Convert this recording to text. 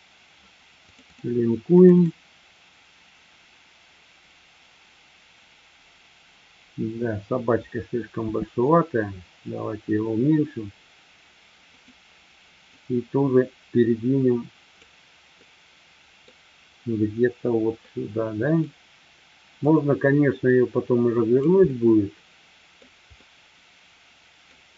Линкуем. Да, собачка слишком большеватая. Давайте его уменьшим. И тоже передвинем где-то вот сюда, да? Можно, конечно, ее потом и развернуть будет.